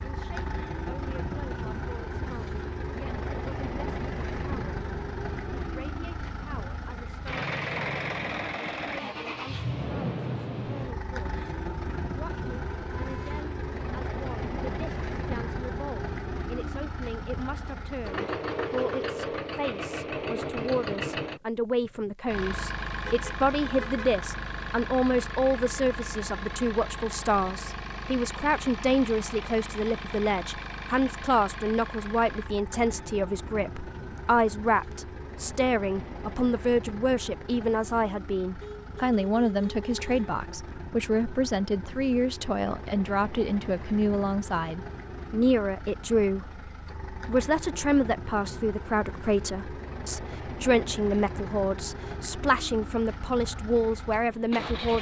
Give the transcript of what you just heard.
In shape, only a photon for its time, yet it was inestimably powerful. It radiated power as a star itself, capable on synchronous supernal force. Abruptly, and again as one, the disk began to revolve. In its opening, it must have turned, for its face was toward us and away from the cones. Its body hid the disk and almost all the surfaces of the two watchful stars. He was crouching dangerously close to the lip of the ledge, hands clasped and knuckles white with the intensity of his grip, eyes rapt, staring, upon the verge of worship even as I had been. Finally, one of them took his trade box, which represented 3 years' toil, and dropped it into a canoe alongside. Nearer it drew. Was that a tremor that passed through the crowded crater, drenching the metal hordes, splashing from the polished walls wherever the metal hordes